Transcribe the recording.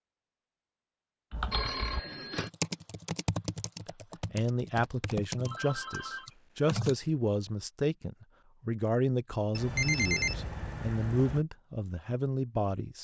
and the application of justice, just as he was mistaken regarding the cause of meteors and the movement of the heavenly bodies.